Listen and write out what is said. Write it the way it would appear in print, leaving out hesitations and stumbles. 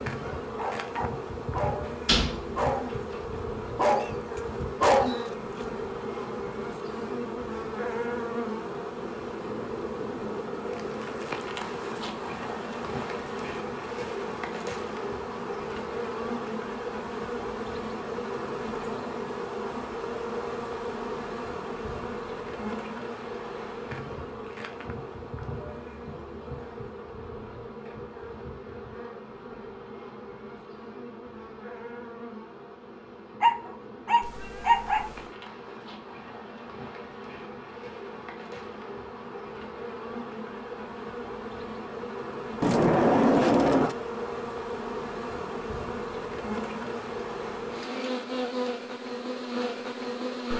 (no speech)